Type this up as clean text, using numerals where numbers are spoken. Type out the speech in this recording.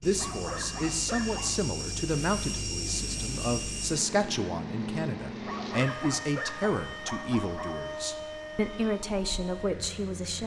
This force is somewhat similar to the mounted police system of Saskatchewan in Canada, and is a terror to evildoers. An irritation of which he was ashamed.